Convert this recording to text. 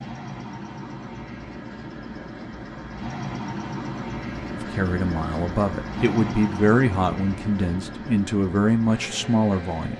carried a mile above it. It would be very hot when condensed into a very much smaller volume.